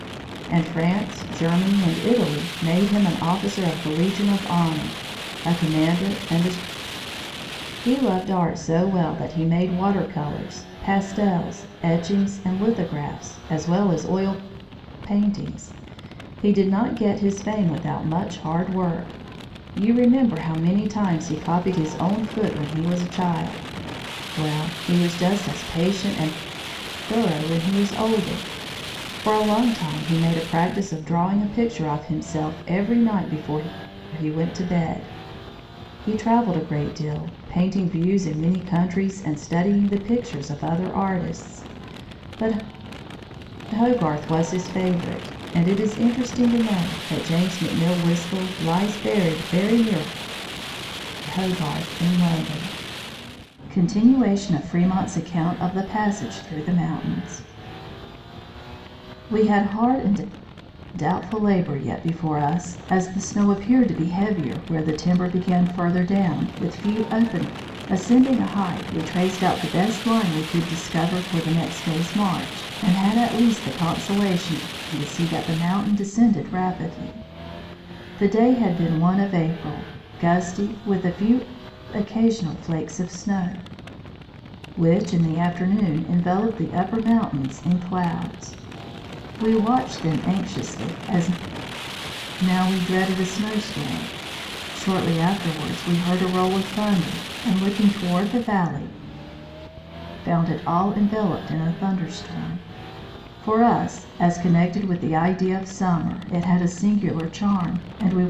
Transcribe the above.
and France, Germany, and Italy made him an officer of the Legion of Honor, a commander, and he loved art so well that he made watercolors, pastels, etchings, and lithographs, as well as oil paintings. He did not get his fame without much hard work. You remember how many times he copied his own foot when he was a child. Well, he was just as patient and thorough when he was older. For a long time he made a practice of drawing a picture of himself every night before he went to bed. He traveled a great deal, painting views in many countries and studying the pictures of other artists. But Hogarth was his favorite, and it is interesting to know that James McNeill Whistler lies buried very near Hogarth in London. Continuation of Fremont's account of the passage through the mountains. We had hard and doubtful labor yet before us, as the snow appeared to be heavier where the timber began further down, with few openings. Ascending a height, we traced out the best line we could discover for the next day's march, and had at least the consolation to see that the mountain descended rapidly. The day had been one of April, gusty, with a few occasional flakes of snow, which in the afternoon enveloped the upper mountains in clouds. We watched them anxiously, as now we dreaded a snowstorm. Shortly afterwards we heard a roll of thunder, and looking toward the valley, found it all enveloped in a thunderstorm. For us, as connected with the idea of summer, it had a singular charm, and we